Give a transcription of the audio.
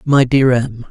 My dear M,